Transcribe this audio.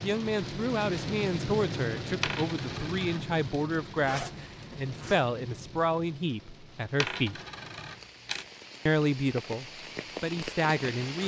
The young man threw out his hands towards her, tripped over the 3-inch-high border of grass, and fell in a sprawling heap at her feet. Extraordinarily beautiful, but he staggered and reeled